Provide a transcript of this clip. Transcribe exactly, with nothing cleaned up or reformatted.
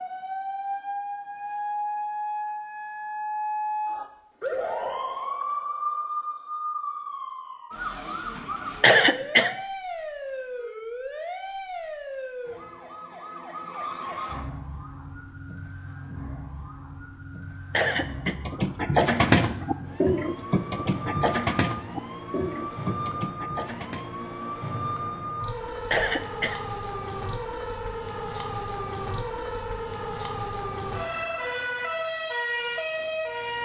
(no speech)